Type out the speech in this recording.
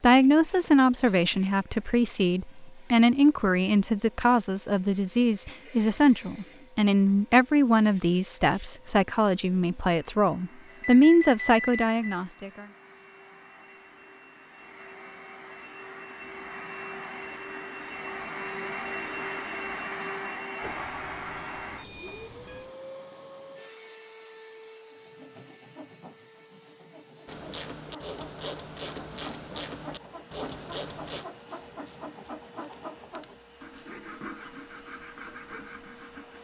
Diagnosis and observation have to precede, and an inquiry into the causes of the disease is essential, and in every one of these steps, psychology may play its role. The means of psychodiagnostic are